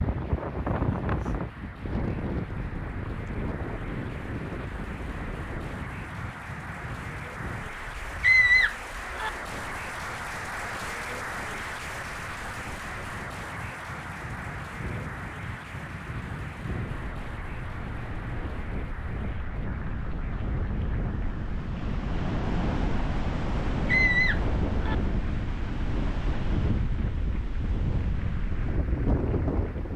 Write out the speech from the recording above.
(no speech)